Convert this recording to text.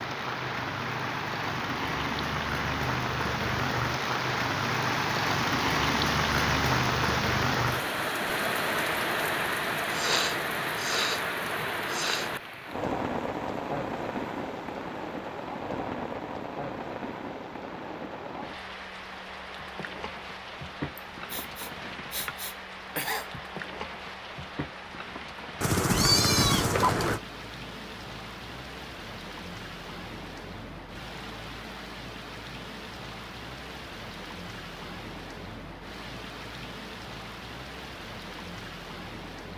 (no speech)